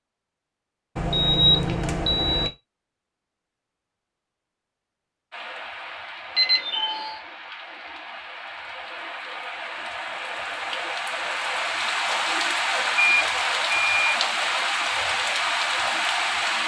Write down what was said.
(no speech)